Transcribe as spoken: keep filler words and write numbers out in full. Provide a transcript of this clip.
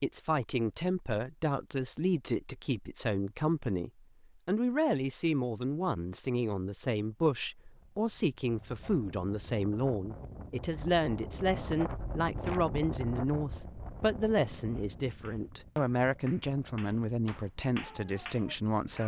Its fighting temper doubtless leads it to keep its own company, and we rarely see more than one singing on the same bush or seeking for food on the same lawn. It has learned its lesson, like the robins in the north, but the lesson is different. No American gentleman with any pretence to distinction whatsoever